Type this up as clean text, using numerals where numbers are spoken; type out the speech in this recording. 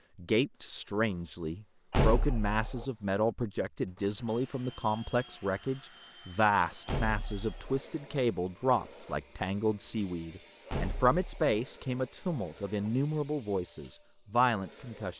gaped strangely. Broken masses of metal projected dismally from the complex wreckage. Vast masses of twisted cable dropped like tangled seaweed, and from its base came a tumult of innumerable voices, violent concussion.